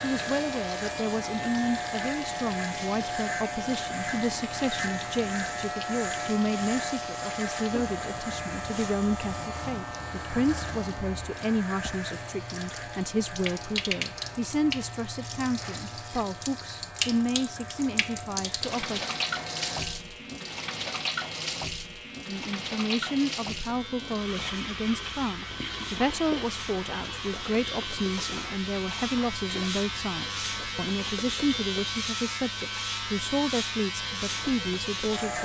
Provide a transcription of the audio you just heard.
He was well aware that there was in England a very strong and widespread opposition to the succession of James, Duke of York, who made no secret of his devoted attachment to the Roman Catholic faith. The prince was opposed to any harshness of treatment, and his will prevailed. He sent his trusted counsellor, Paul Fawkes, in May 1685 to offer in the formation of a powerful coalition against France. The battle was fought out with great obstinacy and there were heavy losses on both sides. In opposition to the wishes of his subjects, who saw their fleets but feebly supported